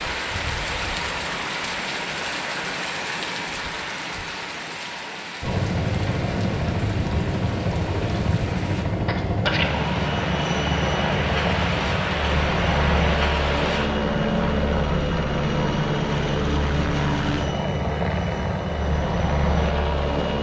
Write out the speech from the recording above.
(no speech)